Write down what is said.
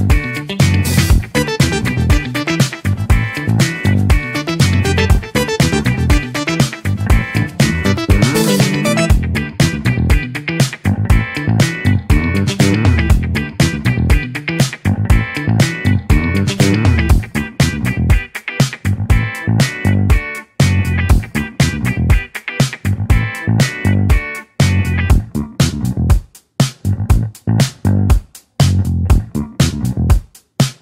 (no speech)